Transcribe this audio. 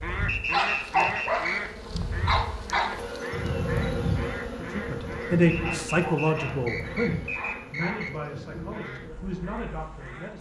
And a psychological clinic managed by a psychologist who is not a doctor of medicine.